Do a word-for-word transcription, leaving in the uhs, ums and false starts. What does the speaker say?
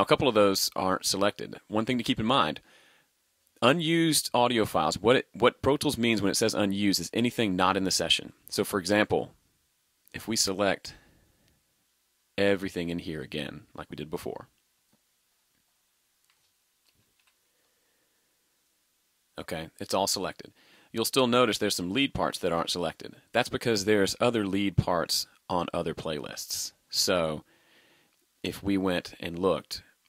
A couple of those aren't selected. One thing to keep in mind, unused audio files, what, it, what Pro Tools means when it says unused is anything not in the session. So for example, if we select everything in here again, like we did before. Okay, it's all selected. You'll still notice there's some lead parts that aren't selected. That's because there's other lead parts on other playlists. So if we went and looked